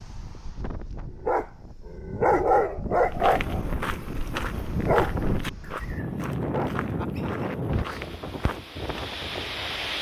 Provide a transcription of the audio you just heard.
(no speech)